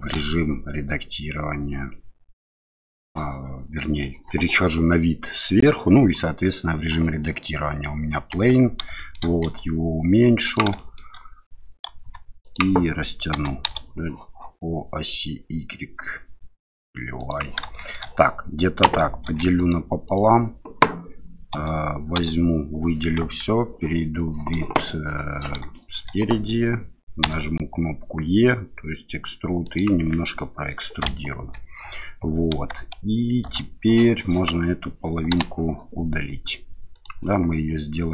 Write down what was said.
режим редактирования. Вернее, перехожу на вид сверху, ну и соответственно в режиме редактирования у меня plain. Вот, его уменьшу и растяну по оси Y или Y. Так, где-то так поделю напополам. Возьму, выделю все, перейду в вид спереди, нажму кнопку E, то есть экструд, и немножко проэкструдирую. Вот, и теперь можно эту половинку удалить. Да, мы ее сделаем.